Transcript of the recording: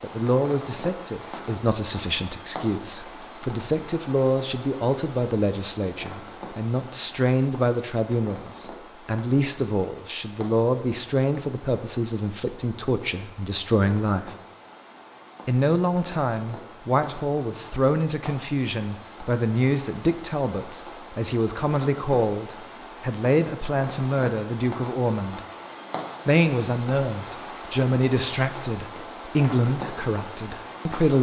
That the law was defective is not a sufficient excuse, for defective laws should be altered by the legislature and not strained by the tribunals, and least of all should the law be strained for the purposes of inflicting torture and destroying life. In no long time, Whitehall was thrown into confusion by the news that Dick Talbot, as he was commonly called, had laid a plan to murder the Duke of Ormond. Spain was unnerved, Germany distracted, England corrupted.